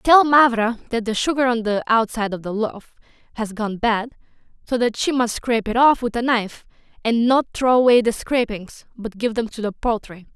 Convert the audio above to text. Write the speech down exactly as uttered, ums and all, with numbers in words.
Tell Mavra that the sugar on the outside of the loaf has gone bad, so that she must scrape it off with a knife, and not throw away the scrapings, but give them to the poultry.